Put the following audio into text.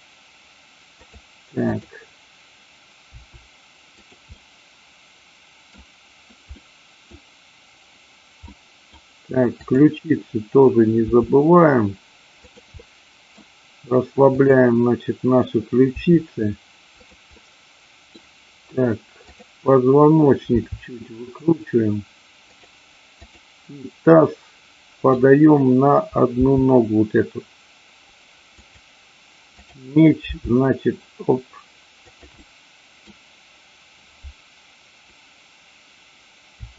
Так. Так, ключицы тоже не забываем. Расслабляем, значит, наши ключицы. Так, позвоночник чуть выкручиваем. И таз подаем на одну ногу, вот эту. Меч, значит, оп.